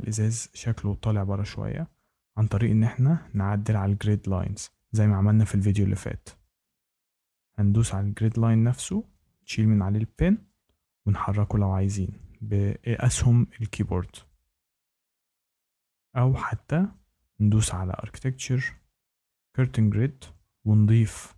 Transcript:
الازاز شكله طالع برا شوية عن طريق ان احنا نعدل على الجريد لاينز زي ما عملنا في الفيديو اللي فات. هندوس على الجريد لاين نفسه، نشيل من عليه البن ونحركه لو عايزين بأسهم الكيبورد، او حتى ندوس على architecture curtain grid ونضيف